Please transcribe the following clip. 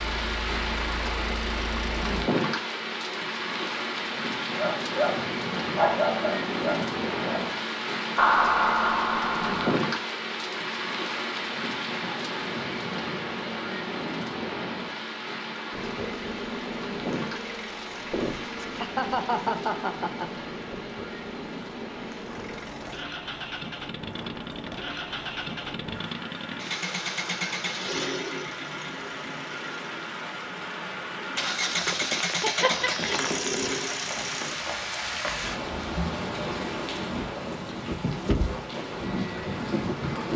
(no speech)